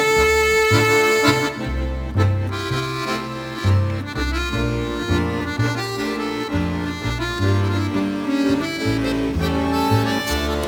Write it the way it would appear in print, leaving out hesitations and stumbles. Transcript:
(no speech)